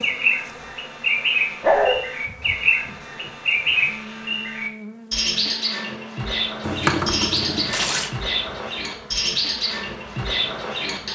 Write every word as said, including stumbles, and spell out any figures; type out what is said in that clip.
(no speech)